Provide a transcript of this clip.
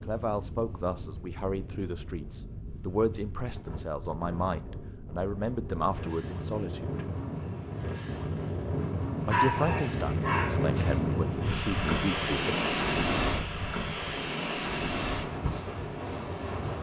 Clerval spoke thus as we hurried through the streets. The words impressed themselves on my mind, and I remembered them afterwards in solitude. "My dear Frankenstein," exclaimed Henry when he perceived me weep with it.